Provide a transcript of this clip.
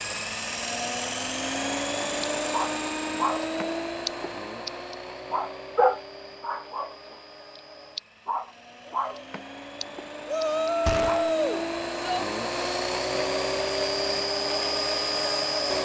(no speech)